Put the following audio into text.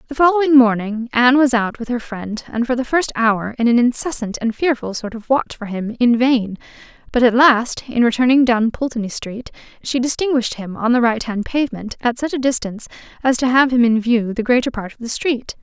The following morning, Anne was out with her friend, and for the first hour in an incessant and fearful sort of watch for him in vain. But at last, in returning down Pulteney Street, she distinguished him on the right-hand pavement at such a distance as to have him in view the greater part of the street.